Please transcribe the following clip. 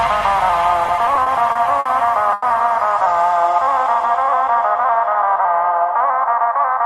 (no speech)